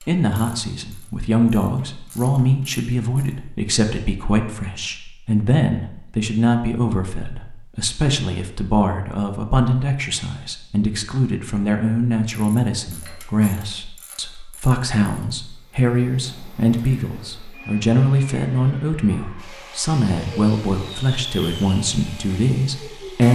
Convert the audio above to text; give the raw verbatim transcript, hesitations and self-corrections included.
In the hot season, with young dogs, raw meat should be avoided, except it be quite fresh. And then, they should not be overfed, especially if debarred of abundant exercise and excluded from their own natural medicine, grass. Foxhounds, harriers, and beagles are generally fed on oatmeal. Some add well-boiled flesh to it once in two days,